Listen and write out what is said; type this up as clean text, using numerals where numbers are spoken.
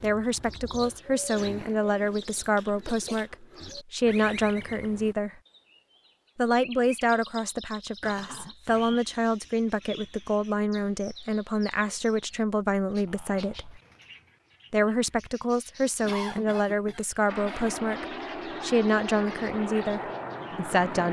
There were her spectacles, her sewing, and a letter with the Scarborough postmark. She had not drawn the curtains either. The light blazed out across the patch of grass, fell on the child's green bucket with the gold line round it, and upon the aster which trembled violently beside it. There were her spectacles, her sewing, and a letter with the Scarborough postmark. She had not drawn the curtains either. And sat down